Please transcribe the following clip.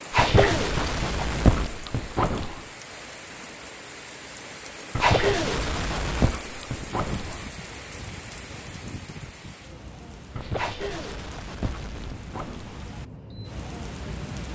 (no speech)